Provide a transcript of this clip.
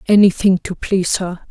anything to please her.